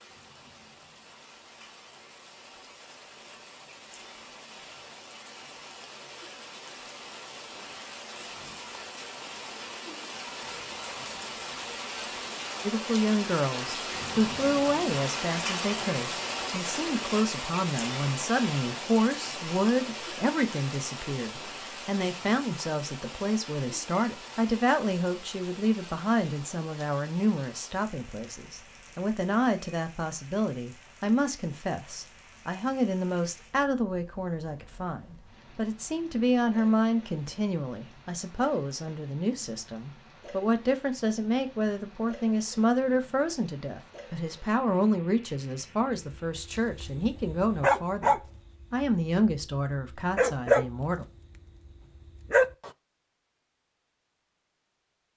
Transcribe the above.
Beautiful young girls, who flew away as fast as they could. They seemed close upon them when suddenly horse, wood, everything disappeared, and they found themselves at the place where they started. I devoutly hoped she would leave it behind in some of our numerous stopping places, and with an eye to that possibility, I must confess, I hung it in the most out-of-the-way corners I could find. But it seemed to be on her mind continually, I suppose under the new system. But what difference does it make whether the poor thing is smothered or frozen to death? But his power only reaches as far as the first church, and he can go no farther. I am the youngest daughter of Katsai the Immortal.